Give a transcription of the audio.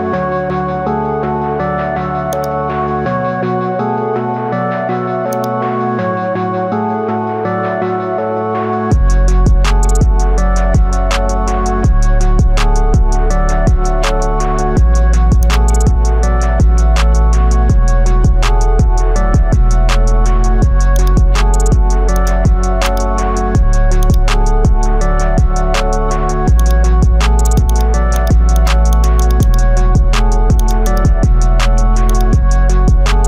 (no speech)